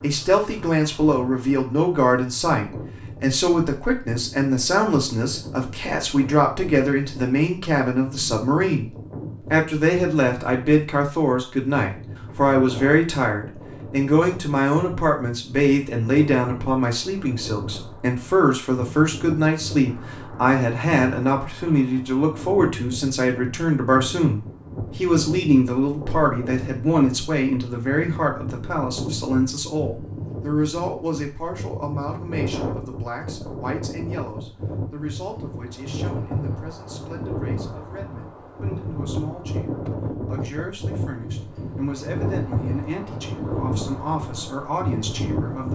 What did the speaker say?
A stealthy glance below revealed no guard in sight, and so with the quickness and the soundlessness of cats we dropped together into the main cabin of the submarine. After they had left I bid Carthoris good night, for I was very tired, and going to my own apartments bathed and lay down upon my sleeping silks and furs for the first good night's sleep I had had an opportunity to look forward to since I had returned to Barsoom. He was leading the little party that had won its way into the very heart of the palace of Silencis Ol. The result was a partial amalgamation of the blacks, whites, and yellows, the result of which is shown in the present splendid race of red men. Opened into a small chamber, luxuriously furnished, and was evidently an antechamber of some office or audience chamber of the